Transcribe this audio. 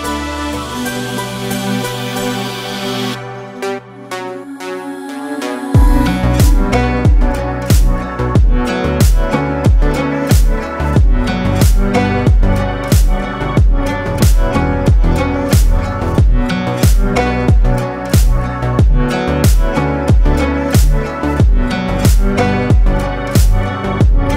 (no speech)